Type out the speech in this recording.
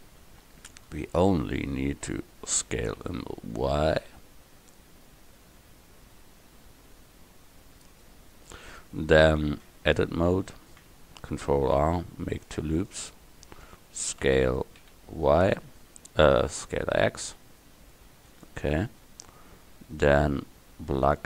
we only need to scale in Y. Then edit mode, Control R, make two loops, scale Y, scale X. Okay. Then block